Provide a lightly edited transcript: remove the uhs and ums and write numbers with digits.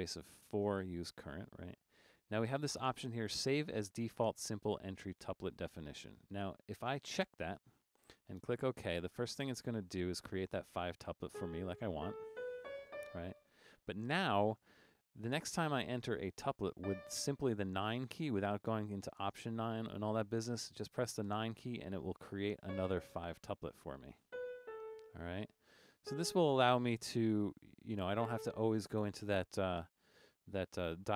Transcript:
space of 4, use current, right? Now we have this option here, save as default simple entry tuplet definition. Now, if I check that and click OK, the first thing it's going to do is create that 5 tuplet for me like I want, right? But now, the next time I enter a tuplet with simply the 9 key without going into option 9 and all that business, just press the 9 key and it will create another 5 tuplet for me. All right? So this will allow me to, you know, I don't have to always go into that